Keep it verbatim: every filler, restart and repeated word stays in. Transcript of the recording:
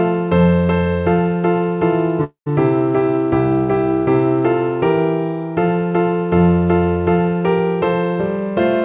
(no speech)